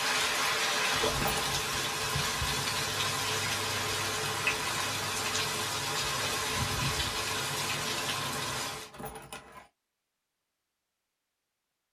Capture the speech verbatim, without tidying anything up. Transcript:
(no speech)